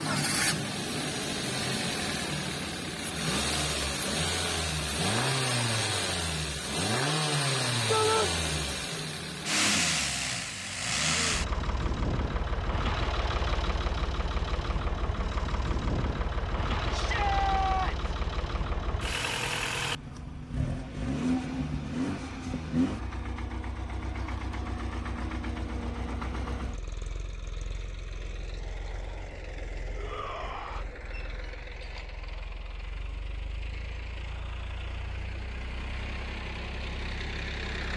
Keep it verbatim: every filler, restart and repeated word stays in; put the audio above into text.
(no speech)